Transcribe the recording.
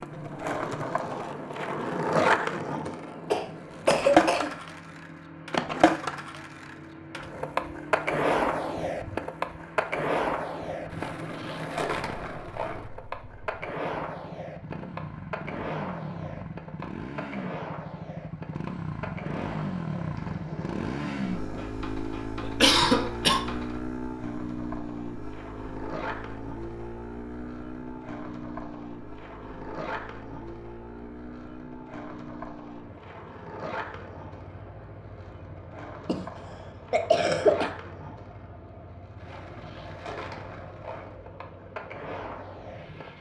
(no speech)